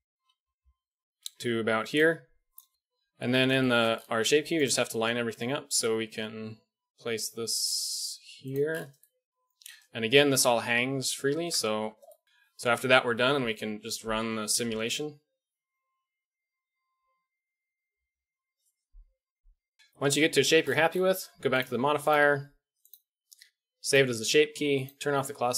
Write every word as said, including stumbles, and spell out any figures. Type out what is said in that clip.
to about here. And then in the our shape key, we just have to line everything up so we can place this here. And again, this all hangs freely, so so after that we're done and we can just run the simulation. Once you get to a shape you're happy with, go back to the modifier, save it as a shape key, turn off the class